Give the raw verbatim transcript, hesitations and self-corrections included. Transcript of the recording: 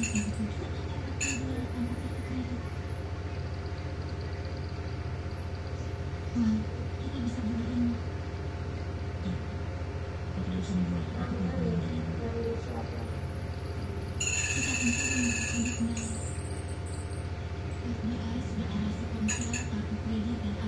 (no speech)